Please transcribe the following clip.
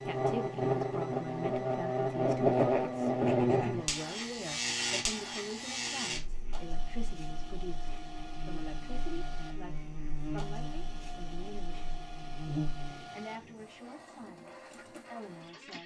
Captivity has brought my mental faculties to a focus. You are well aware that in the collision of planets, electricity is produced. From electricity, from lightning, from the moon. And after a short silence, Eleanor said,